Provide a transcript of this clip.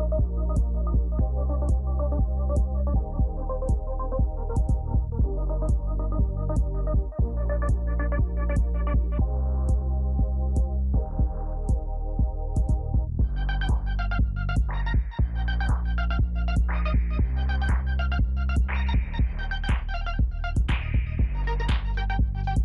(no speech)